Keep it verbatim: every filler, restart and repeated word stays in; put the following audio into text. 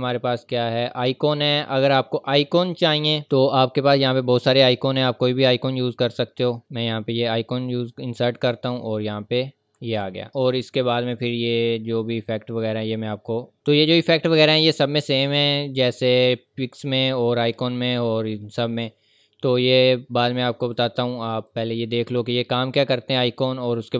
हमारे पास क्या है, आइकॉन है। अगर आपको आइकॉन चाहिए तो आपके पास यहाँ पे बहुत सारे आइकॉन है, आप कोई भी आइकॉन यूज़ कर सकते हो। मैं यहाँ पे ये आइकॉन यूज़ इंसर्ट करता हूँ और यहाँ पे ये आ गया। और इसके बाद में फिर ये जो भी इफेक्ट वगैरह है ये मैं आपको, तो ये जो इफेक्ट वगैरह हैं ये सब में सेम है, जैसे पिक्स में और आइकॉन में और इन सब में। तो ये बाद में आपको बताता हूँ, आप पहले ये देख लो कि ये काम क्या करते हैं आइकॉन, और उसके